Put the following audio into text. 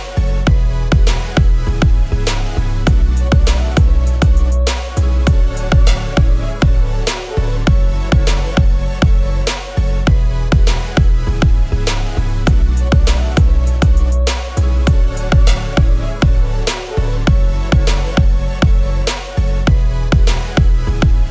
(no speech)